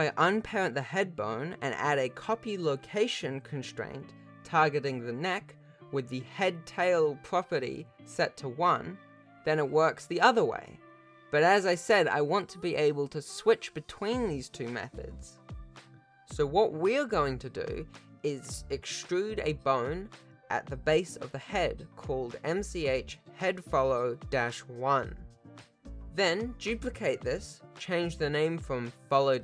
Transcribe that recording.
I unparent the head bone and add a copy location constraint targeting the neck with the head-tail property set to 1, then it works the other way. But as I said, I want to be able to switch between these two methods. So what we're going to do is extrude a bone at the base of the head called MCH headFollow-1. Then duplicate this, change the name from follow